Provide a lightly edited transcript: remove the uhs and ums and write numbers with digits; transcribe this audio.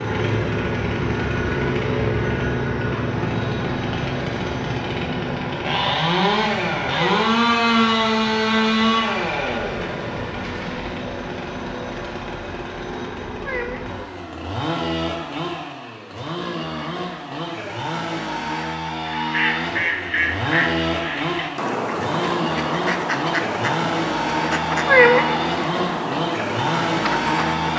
(no speech)